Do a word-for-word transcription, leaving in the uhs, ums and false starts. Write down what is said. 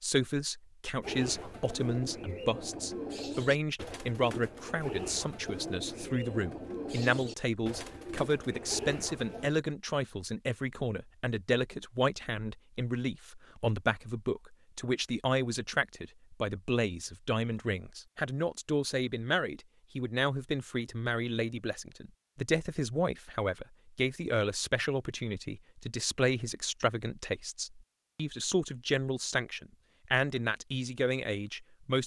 Sofas, couches, ottomans and busts, arranged in rather a crowded sumptuousness through the room, enamelled tables covered with expensive and elegant trifles in every corner, and a delicate white hand in relief on the back of a book, to which the eye was attracted by the blaze of diamond rings. Had not D'Orsay been married, he would now have been free to marry Lady Blessington. The death of his wife, however, gave the Earl a special opportunity to display his extravagant tastes. He received a sort of general sanction, and in that easygoing age, most